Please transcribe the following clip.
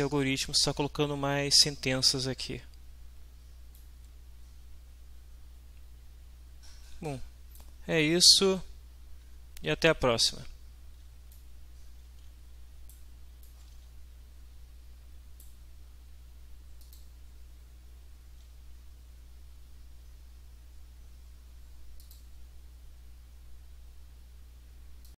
O algoritmo está colocando mais sentenças aqui. Bom, é isso e até a próxima.